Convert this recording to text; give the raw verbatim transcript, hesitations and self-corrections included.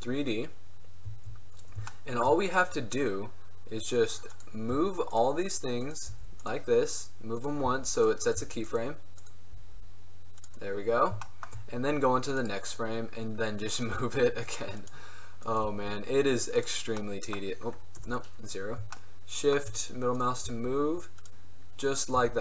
three D, and all we have to do is just move all these things like this, move them once so it sets a keyframe. There we go. And then go into the next frame and then just move it again. Oh man, it is extremely tedious. Oh, no, zero. Shift middle mouse to move, just like that.